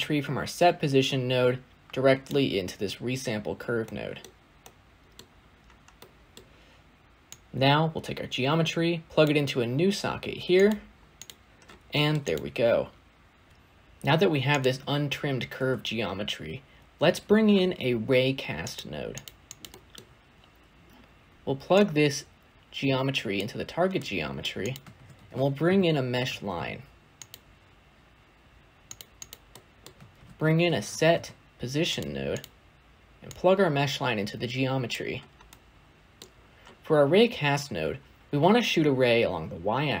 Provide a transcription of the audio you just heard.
tree from our set position node directly into this resample curve node. Now we'll take our geometry, plug it into a new socket here, and there we go. Now that we have this untrimmed curve geometry, let's bring in a raycast node. We'll plug this geometry into the target geometry, and we'll bring in a mesh line. Bring in a set position node, and plug our mesh line into the geometry. For our raycast node, we want to shoot a ray along the y-axis